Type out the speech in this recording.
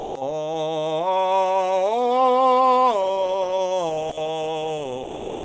(no speech)